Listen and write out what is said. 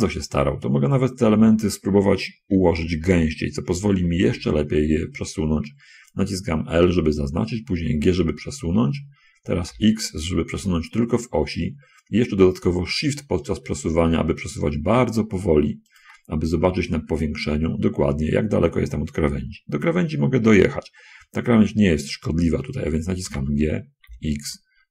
bardzo się starał, to mogę nawet te elementy spróbować ułożyć gęściej, co pozwoli mi jeszcze lepiej je przesunąć. Naciskam L, żeby zaznaczyć, później G, żeby przesunąć, teraz X, żeby przesunąć tylko w osi i jeszcze dodatkowo Shift podczas przesuwania, aby przesuwać bardzo powoli, aby zobaczyć na powiększeniu dokładnie, jak daleko jestem od krawędzi. Do krawędzi mogę dojechać. Ta krawędź nie jest szkodliwa tutaj, a więc naciskam G, X,